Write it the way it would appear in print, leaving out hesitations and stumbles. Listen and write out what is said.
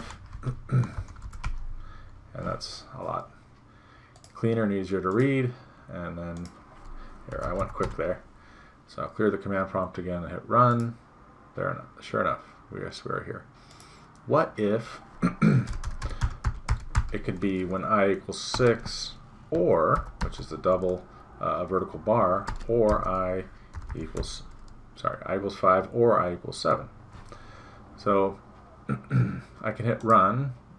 And that's a lot cleaner and easier to read. And then here, I went quick there. So I'll clear the command prompt again and hit run. There, sure enough, we're here. What if it could be when I equals 6, or, which is the double vertical bar, or I equals 5, or I equals 7. So I can hit run,